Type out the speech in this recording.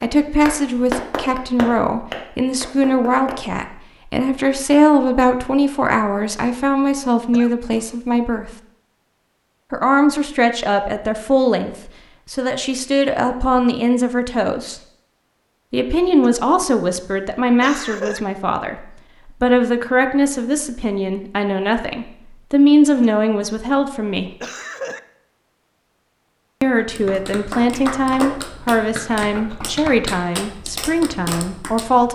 I took passage with Captain Rowe in the schooner Wildcat, and after a sail of about 24 hours, I found myself near the place of my birth. Her arms were stretched up at their full length, so that she stood upon the ends of her toes. The opinion was also whispered that my master was my father, but of the correctness of this opinion I know nothing. The means of knowing was withheld from me. Nearer to it than planting time, harvest time, cherry time, springtime, or fall